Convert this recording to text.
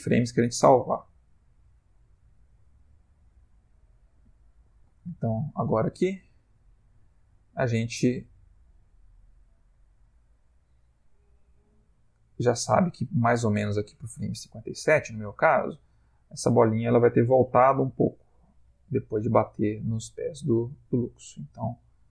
frames que a gente salvar. Então, agora aqui, a gente já sabe que mais ou menos aqui para o frame 57, no meu caso, essa bolinha ela vai ter voltado um pouco depois de bater nos pés do Luxo. Então,